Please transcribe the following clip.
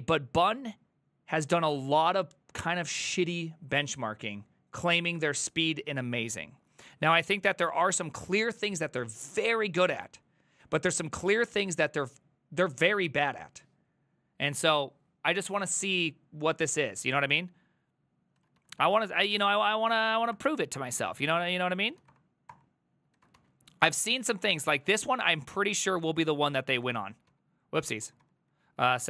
But Bun has done a lot of kind of shitty benchmarking, claiming their speed and amazing. Now, I think that there are some clear things that they're very good at, but there's some clear things that they're very bad at. And so I just want to see what this is. You know what I mean? I want to prove it to myself. You know what I mean? I've seen some things like this one. I'm pretty sure will be the one that they win on. Whoopsies.